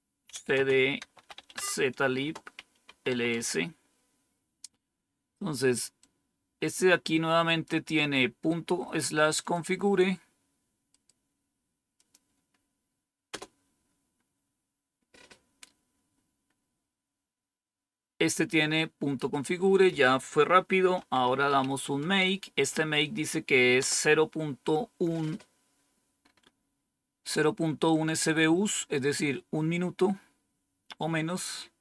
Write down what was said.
cd zlib ls. Entonces este de aquí nuevamente tiene ./configure. Este tiene .configure, ya fue rápido. Ahora damos un make. Este make dice que es 0.1 SBUs, es decir, un minuto o menos.